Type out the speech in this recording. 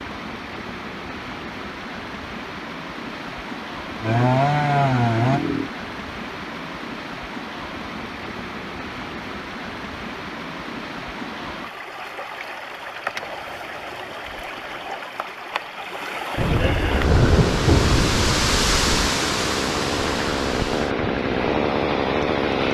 (no speech)